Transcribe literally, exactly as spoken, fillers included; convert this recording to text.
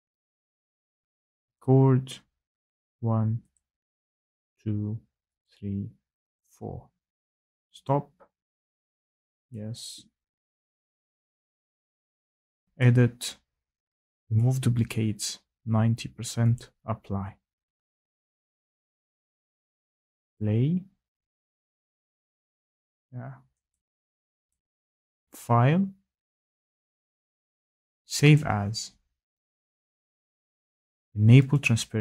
chords. One, two, three, four. Stop. Yes. Edit. Remove duplicates. ninety percent. Apply. Play. Yeah. File. Save as. Enable transparency.